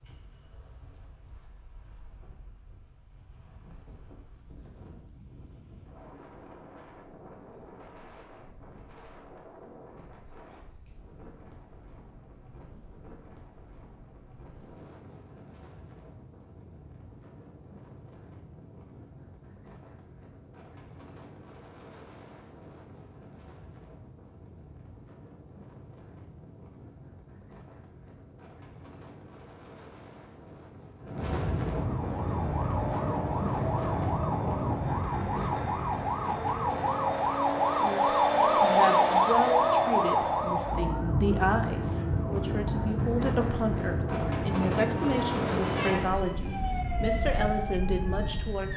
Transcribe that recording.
To have well treated the eyes which were to behold it upon earth. In his explanation of this phraseology, Mr. Ellison did much towards